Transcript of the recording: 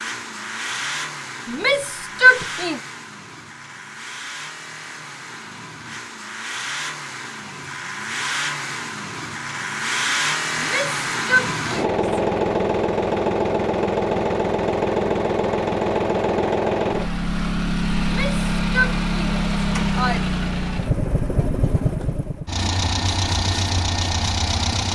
Mr. Pink!